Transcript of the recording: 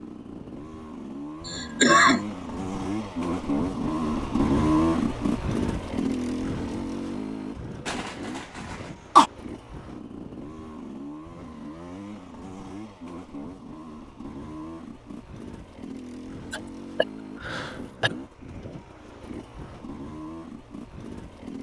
(no speech)